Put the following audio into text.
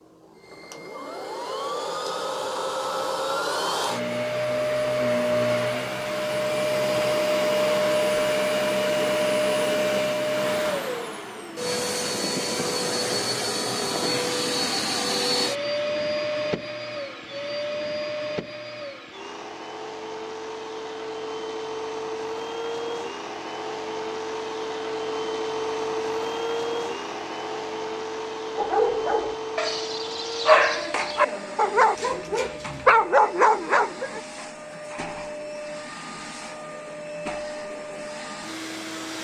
(no speech)